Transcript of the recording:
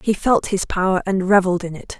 He felt his power and reveled in it.